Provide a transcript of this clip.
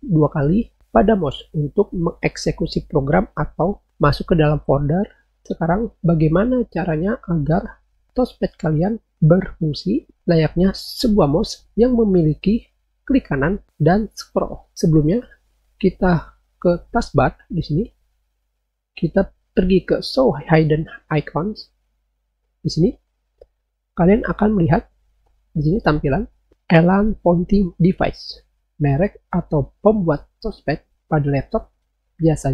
2 kali pada mouse untuk mengeksekusi program atau masuk ke dalam folder. Sekarang bagaimana caranya agar touchpad kalian berfungsi layaknya sebuah mouse yang memiliki klik kanan dan scroll. Sebelumnya kita ke taskbar di sini. Kita pergi ke show hidden icons. Di sini kalian akan melihat di sini tampilan Elan Pointing Device, merek atau pembuat touchpad pada laptop biasanya